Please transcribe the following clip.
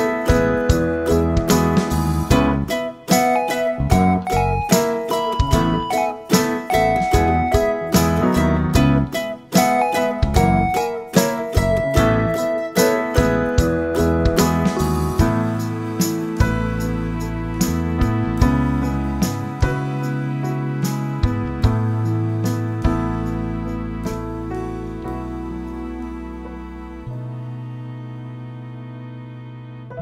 (no speech)